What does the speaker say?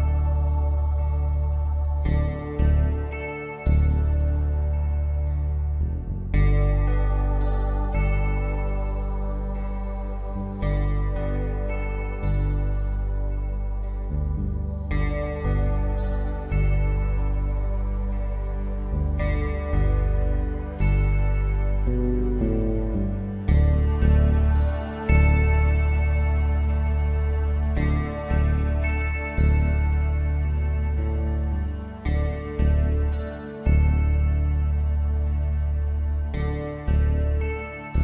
(no speech)